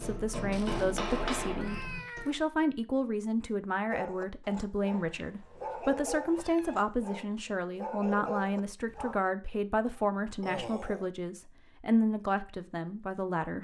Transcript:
of this reign with those of the preceding, we shall find equal reason to admire Edward and to blame Richard. But the circumstance of opposition surely will not lie in the strict regard paid by the former to national privileges, and the neglect of them by the latter.